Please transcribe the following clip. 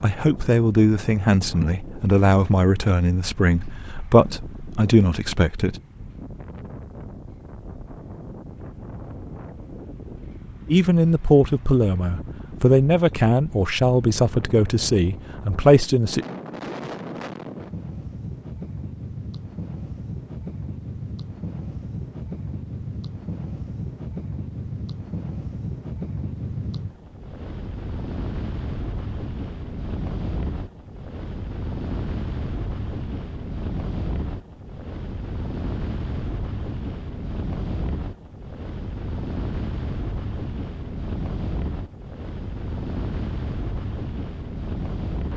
I hope they will do the thing handsomely and allow of my return in the spring, but I do not expect it. Even in the port of Palermo, for they never can or shall be suffered to go to sea, and placed in a situation